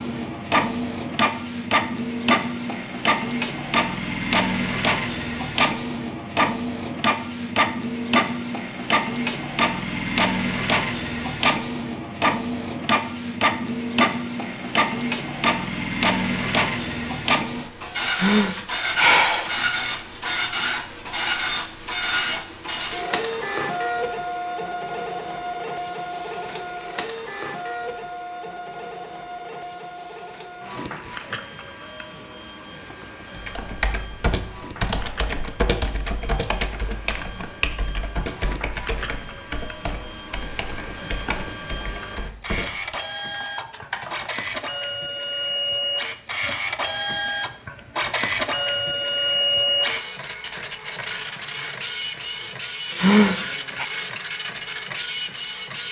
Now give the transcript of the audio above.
(no speech)